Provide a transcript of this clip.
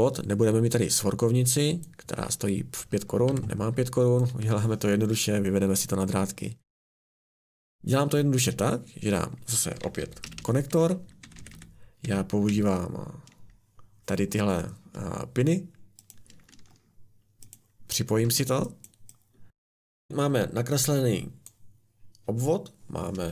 Nebudeme mít tady svorkovnici, která stojí 5 korun, nemám 5 korun, uděláme to jednoduše, vyvedeme si to na drátky. Dělám to jednoduše tak, že dám zase opět konektor, já používám tady tyhle piny, připojím si to, máme nakreslený obvod, máme